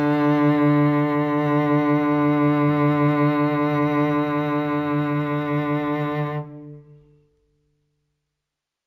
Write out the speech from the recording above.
(no speech)